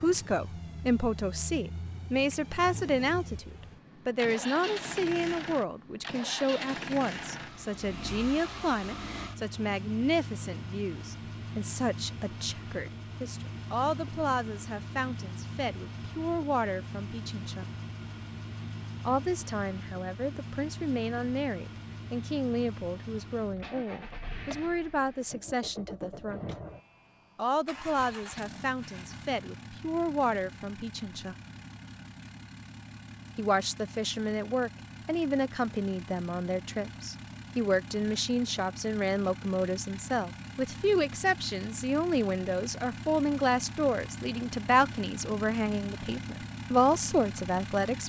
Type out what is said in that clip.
Cusco, in Potosi, may surpass it in altitude, but there is not a city in the world which can show at once such a genial climate, such magnificent views, and such a checkered history. All the plazas have fountains fed with pure water from Pichincha. All this time, however, the prince remained unmarried, and King Leopold, who was growing old, was worried about the succession to the throne. All the plazas have fountains fed with pure water from Pichincha. He watched the fishermen at work and even accompanied them on their trips. He worked in machine shops and ran locomotives himself. With few exceptions, the only windows are folding glass doors leading to balconies overhanging the pavement. Of all sorts of athletics,